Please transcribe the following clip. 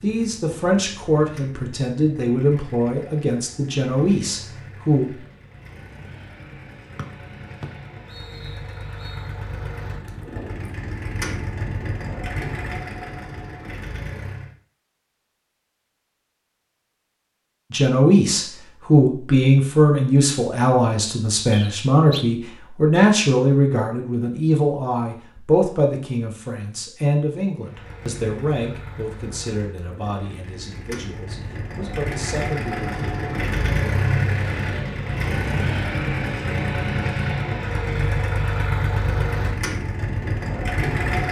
These the French court had pretended they would employ against the Genoese, who being firm and useful allies to the Spanish monarchy, were naturally regarded with an evil eye both by the King of France and of England, as their rank, both considered in a body and as individuals, was but the second